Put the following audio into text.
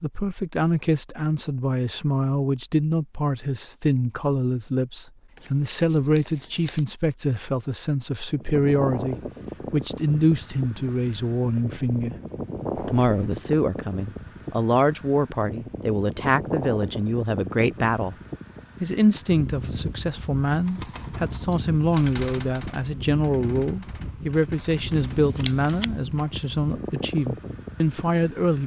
The perfect anarchist answered by a smile which did not part his thin, colourless lips, and the celebrated Chief Inspector felt a sense of superiority which induced him to raise a warning finger. "Tomorrow the Sioux are coming. A large war party. They will attack the village and you will have a great battle." His instinct of a successful man had taught him long ago that, as a general rule, a reputation is built on manner as much as on achievement. He had been fired early